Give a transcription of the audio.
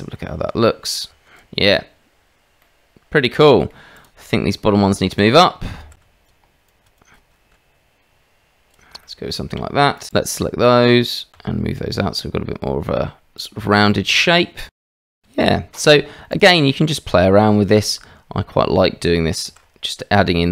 have a look at how that looks. Yeah, pretty cool. I think these bottom ones need to move up. Let's go something like that. Let's select those and move those out so we've got a bit more of a sort of rounded shape. Yeah, so again, you can just play around with this. I quite like doing this, just adding in